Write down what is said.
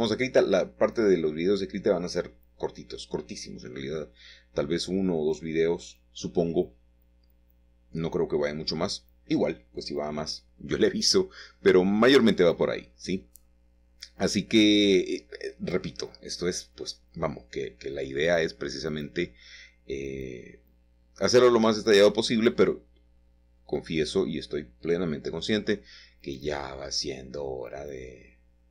La parte de los videos de Krita van a ser cortitos, cortísimos en realidad. Tal vez 1 o 2 videos, supongo. No creo que vaya mucho más. Igual, pues si va más, yo le aviso. Pero mayormente va por ahí, ¿sí? Así que, repito, esto es, pues, vamos, que la idea es precisamente hacerlo lo más detallado posible, pero confieso y estoy plenamente consciente que ya va siendo hora de